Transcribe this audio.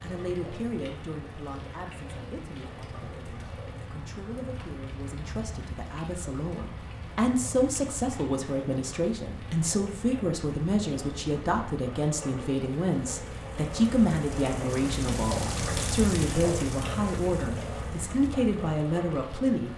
At a later period, during the prolonged absence of Italy, the control of affairs was entrusted to the abbess alone. And so successful was her administration, and so vigorous were the measures which she adopted against the invading winds, that she commanded the admiration of all. Her ability of a high order is indicated by a letter of Pliny